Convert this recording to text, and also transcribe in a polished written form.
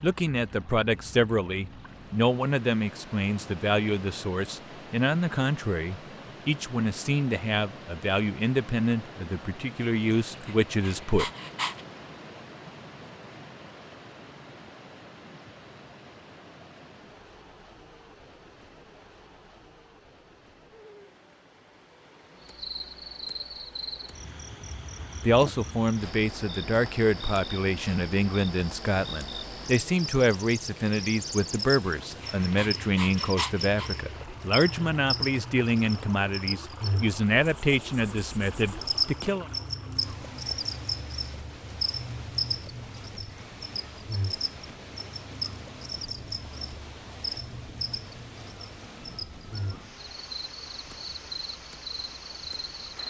Looking at the products severally, no one of them explains the value of the source, and on the contrary, each one is seen to have a value independent of the particular use to which it is put. They also form the base of the dark-haired population of England and Scotland. They seem to have race affinities with the Berbers on the Mediterranean coast of Africa. Large monopolies dealing in commodities use an adaptation of this method to kill